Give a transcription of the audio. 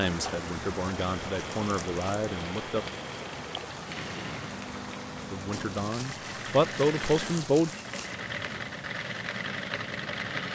Had Winterborn gone to that corner of the ride and looked up the winter dawn? But though the postman's bold